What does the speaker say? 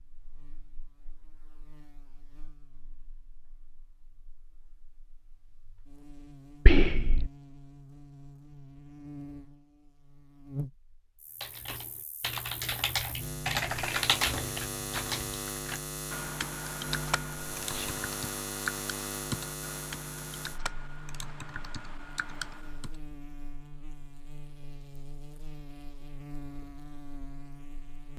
(no speech)